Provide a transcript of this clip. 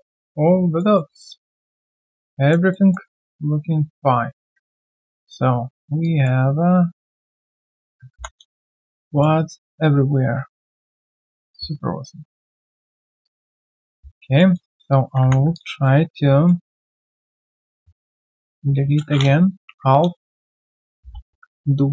all the dots. Everything looking fine. So we have quads everywhere. Super awesome. Okay, so I will try to delete again half, do